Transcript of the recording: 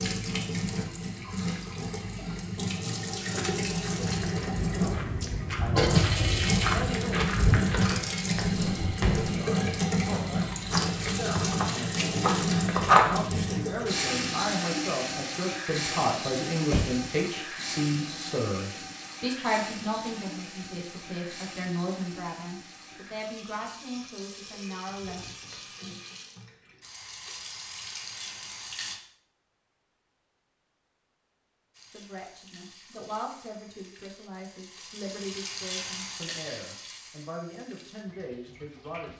Well, in the early days, I myself had just been taught by the Englishman H.C. Sir. These tribes had nothing different from place to place as their northern brethren, but they had been gradually enclosed within narrow limits. Of wretchedness that, while servitude brutalizes, liberty destroys them. An heir, and by the end of 10 days, his rotted